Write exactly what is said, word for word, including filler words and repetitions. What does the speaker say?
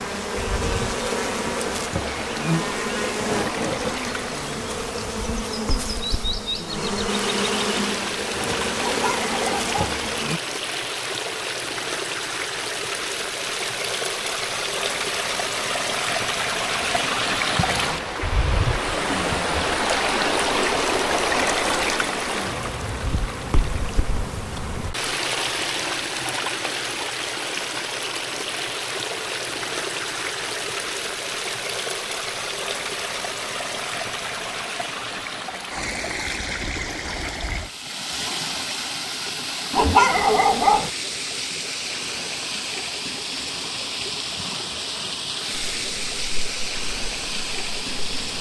(no speech)